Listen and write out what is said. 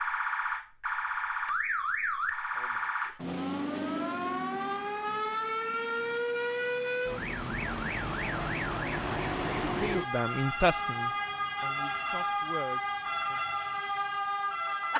Sealed them in Tuscany, and with soft words.